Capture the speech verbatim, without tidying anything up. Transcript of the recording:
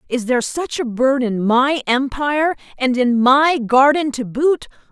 Is there such a bird in my empire, and in my garden to boot?